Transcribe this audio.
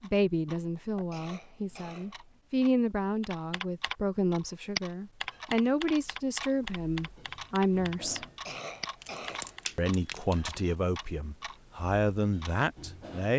"Baby doesn't feel well," he said, feeding the brown dog with broken lumps of sugar. "And nobody's to disturb him. I'm nurse." "Any quantity of opium higher than that, eh?"